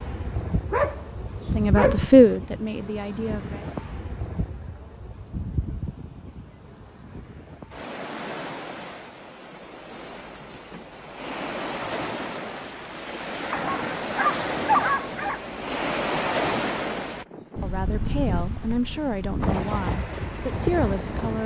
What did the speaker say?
Something about the food that made the idea of red rather pale, and I'm sure I don't know why, but Cyril is the color